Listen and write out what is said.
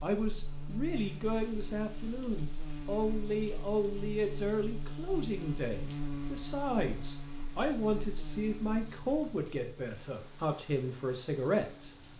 I was really good this afternoon. Only it's early closing day. Besides, I wanted to see if my cold would get better. Hugged him for a cigarette.